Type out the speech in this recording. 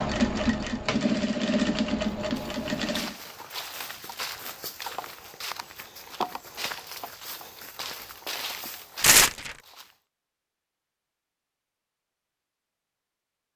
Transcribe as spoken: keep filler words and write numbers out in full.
(no speech)